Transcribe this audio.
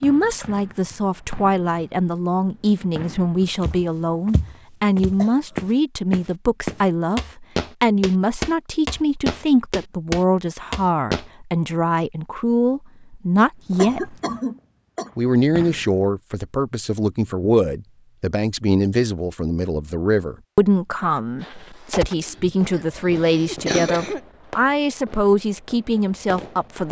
You must like the soft twilight and the long evenings when we shall be alone, and you must read to me the books I love, and you must not teach me to think that the world is hard and dry and cruel. Not yet." We were nearing the shore for the purpose of looking for wood, the banks being invisible from the middle of the river. "Wouldn't come," said he, speaking to the three ladies together. "I suppose he's keeping himself up for